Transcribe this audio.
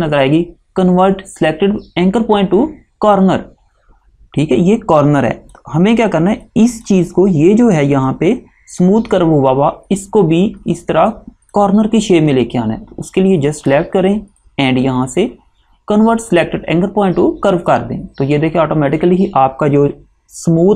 नजर आएगी, convert selected anchor point two corner. ठीक है, ये कॉर्नर है, हमें क्या करना है, इस चीज को, ये जो है यहाँ पे स्मूथ कर्व हुआ हुआ, इसको भी इस तरह कॉर्नर की शेप में लेके आना है। उसके लिए जस्ट सिलेक्ट करें एंड यहाँ से convert selected anchor point two curve कर दें, तो ये देखिए ऑटोमेटिकली ही आपका जो स्मूथ